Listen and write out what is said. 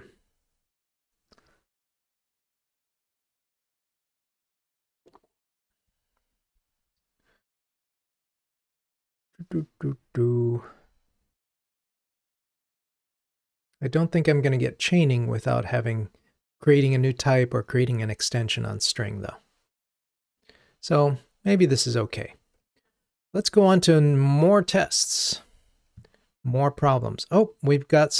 I don't think I'm going to get chaining without creating a new type or creating an extension on string though. So maybe this is okay. Let's go on to more tests, more problems. Oh, we've got